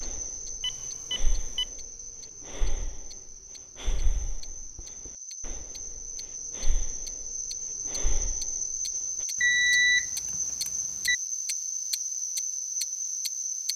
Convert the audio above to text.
(no speech)